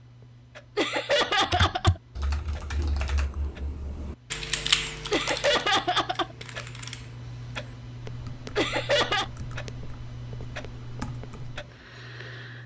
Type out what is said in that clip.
(no speech)